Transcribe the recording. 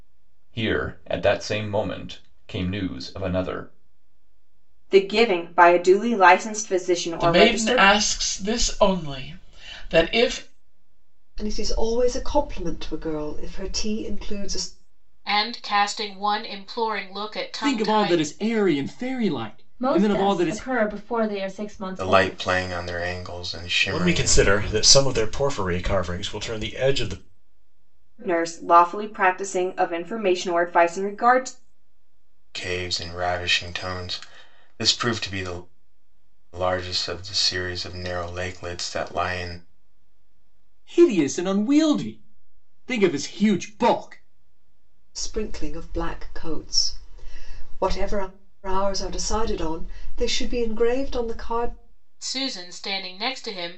Here, at that same moment, came news of another. The giving by a duly licensed physician or registered... The maiden asks this only, that if... And it is always a compliment to a girl if her tea includes a... And casting one imploring look at tongue-tied... Think of all that is airy and fairy-like. Most deaths occur before they are 6 months old. The light playing on their angles and shimmering... When we consider that some of their porphyry carvings will turn the edge of the... Nurse lawfully practicing of information or advice in regard to... Caves in ravishing tones. This proved to be the largest of the series of narrow lakelets that lie in... Hideous and unwieldy. Think of his huge bulk. Sprinkling of black coats. Whatever hours are decided on, they should be engraved on the card. Susan, standing next to him,